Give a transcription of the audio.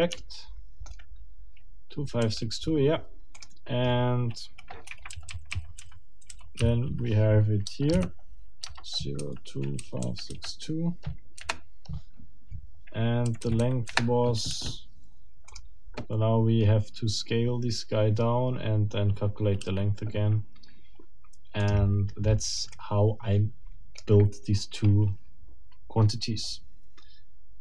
2562, yeah, and then we have it here 02562, and the length was, so now we have to scale this guy down and then calculate the length again, and that's how I built these two quantities.